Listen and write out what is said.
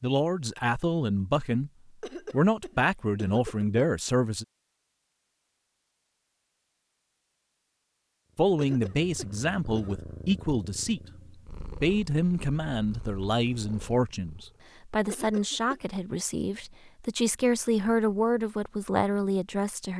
The Lords Athol and Buchan were not backward in offering their services. Following the base example with equal deceit, bade him command their lives and fortunes. By the sudden shock it had received, that she scarcely heard a word of what was laterally addressed to her.